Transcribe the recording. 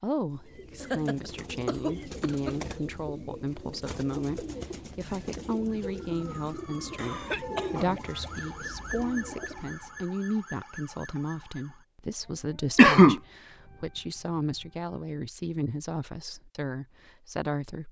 "Oh!" exclaimed Mr. Channing, in the uncontrollable impulse of the moment. "If I could only regain health and strength! The doctor speaks 4 and 6pence, and you need not consult him often." "This was the despatch which you saw Mr. Galloway receive in his office, sir," said Arthur,